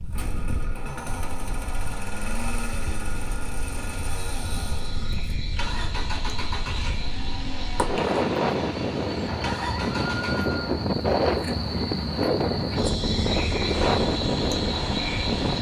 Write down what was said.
(no speech)